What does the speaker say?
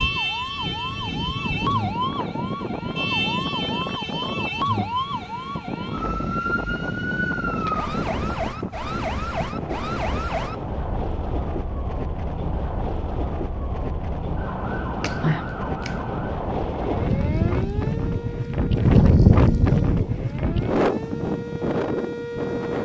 (no speech)